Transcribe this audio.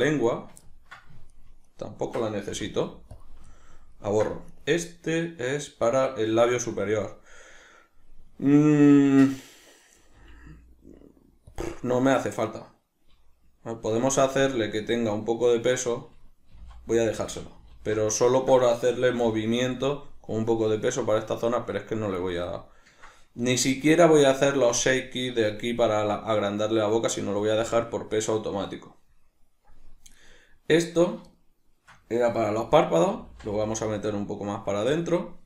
Lengua. Tampoco la necesito. La borro. Este es para el labio superior. No me hace falta. Podemos hacerle que tenga un poco de peso. Voy a dejárselo. Pero solo por hacerle movimiento con un poco de peso para esta zona. Pero es que no le voy a... Ni siquiera voy a hacer los shaky de aquí para agrandarle la boca, sino lo voy a dejar por peso automático. Esto era para los párpados. Lo vamos a meter un poco más para adentro.